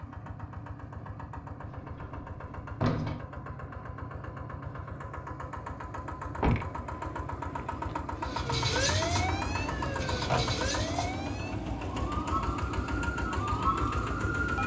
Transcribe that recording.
(no speech)